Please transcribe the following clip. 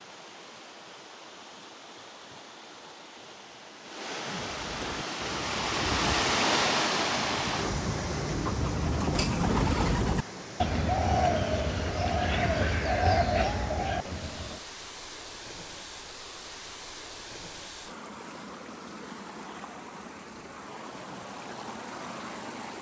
(no speech)